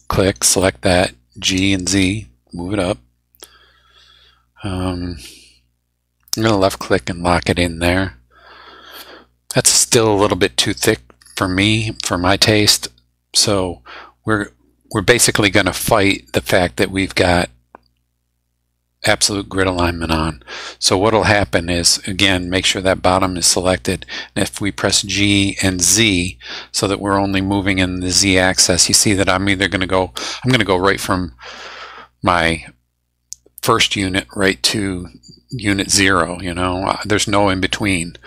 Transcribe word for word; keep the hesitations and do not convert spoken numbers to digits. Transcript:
click, select that, G and Z, move it up. Um, I'm going to left click and lock it in there. That's still a little bit too thick for me, for my taste. So we're we're basically going to fight the fact that we've got absolute grid alignment on. So what will happen is, again, make sure that bottom is selected. And if we press G and Z so that we're only moving in the Z axis, you see that I'm either going to go, I'm going to go right from my first unit right to unit zero, you know, there's no in between.